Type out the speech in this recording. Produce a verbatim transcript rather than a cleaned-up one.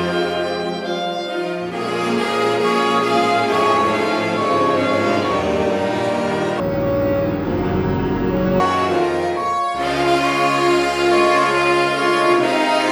(no speech)